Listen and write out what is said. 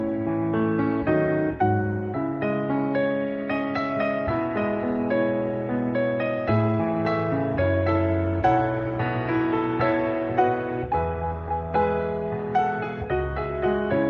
(no speech)